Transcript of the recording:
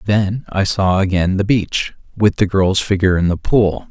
Then I saw again the beach, with the girl's figure in the pool.